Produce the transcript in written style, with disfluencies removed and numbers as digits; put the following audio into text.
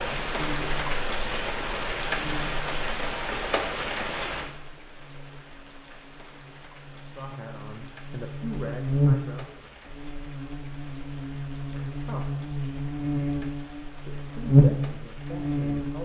Straw hat on, and a few rags tied around. Oh, it's pretty wet and fascinating how